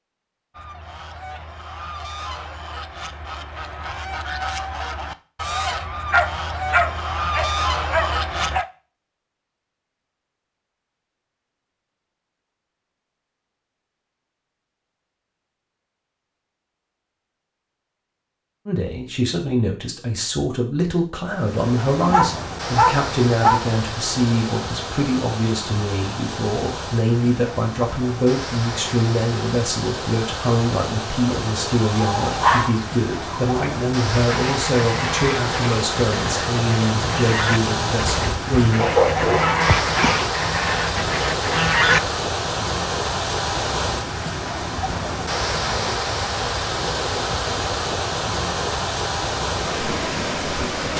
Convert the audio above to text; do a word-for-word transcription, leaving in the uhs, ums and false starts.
One day she suddenly noticed a sort of little cloud on the horizon, and the captain now began to perceive what was pretty obvious to me before, namely that by dropping the boat from the extreme end of the vessel where it hung like the key of the steel yard, it is good. The lightning heard also of the two outermost guns hanging in the dead wheel of the vessel.